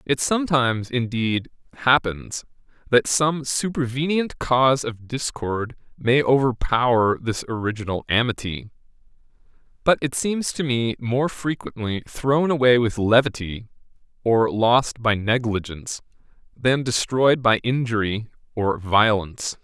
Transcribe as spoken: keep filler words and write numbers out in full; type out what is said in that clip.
It sometimes, indeed, happens that some supervenient cause of discord may overpower this original amity. But it seems to me more frequently thrown away with levity, or lost by negligence, than destroyed by injury or violence.